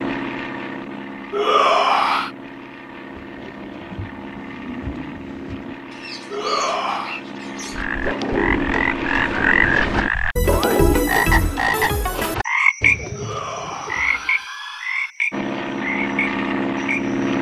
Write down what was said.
(no speech)